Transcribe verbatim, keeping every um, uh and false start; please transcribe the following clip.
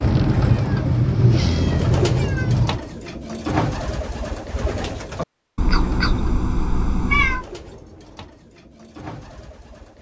(no speech)